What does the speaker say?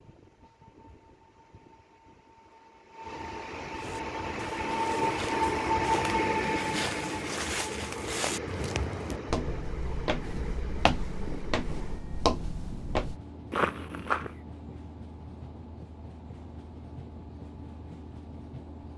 (no speech)